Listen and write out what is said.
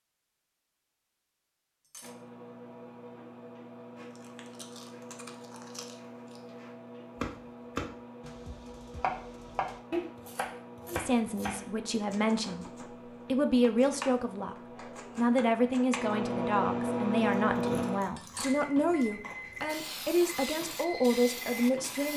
Circumstances which you have mentioned, it would be a real stroke of luck, now that everything is going to the dogs and they are not doing well. I do not know you, and it is against all orders to admit strangers.